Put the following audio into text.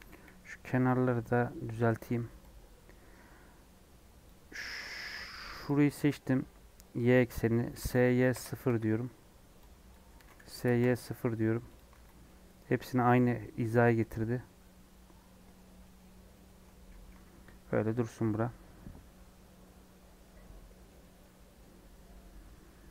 Şu kenarları da düzelteyim. Şurayı seçtim. Y ekseni SY0 diyorum. SY0 diyorum. Hepsini aynı hizaya getirdi. Böyle dursun bura.